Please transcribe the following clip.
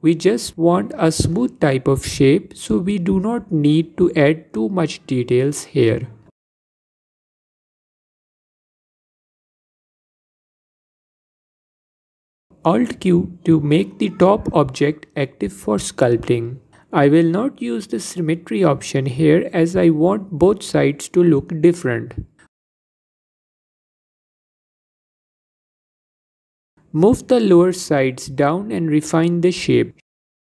We just want a smooth type of shape, so we do not need to add too much details here. Alt-Q to make the top object active for sculpting. I will not use the symmetry option here as I want both sides to look different. Move the lower sides down and refine the shape.